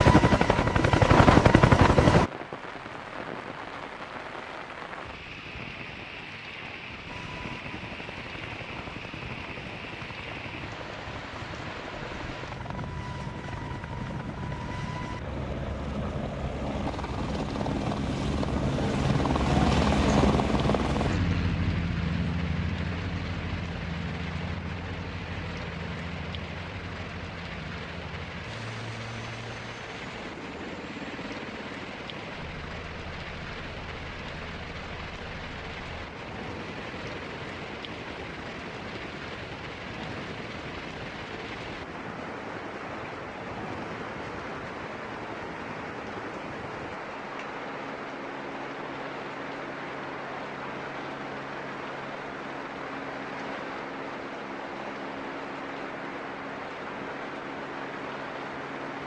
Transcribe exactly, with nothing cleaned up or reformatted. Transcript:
(no speech)